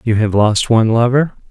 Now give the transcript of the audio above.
You have lost one lover?